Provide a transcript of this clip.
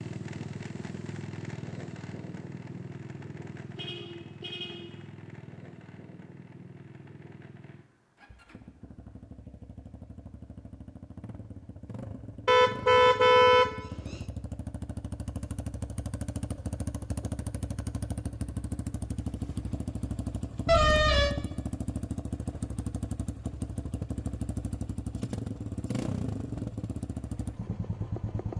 (no speech)